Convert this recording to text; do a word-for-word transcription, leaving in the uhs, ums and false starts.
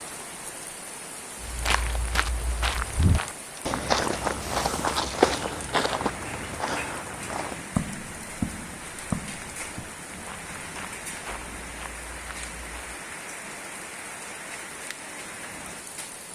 (no speech)